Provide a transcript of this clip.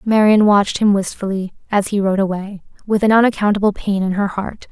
Marion watched him wistfully as he rode away, with an unaccountable pain in her heart.